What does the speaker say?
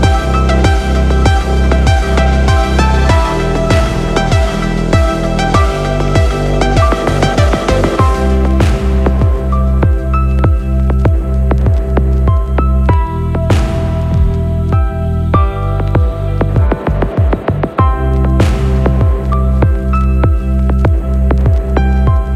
(no speech)